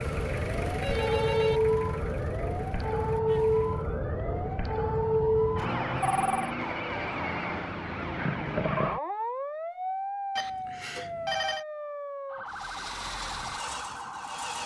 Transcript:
(no speech)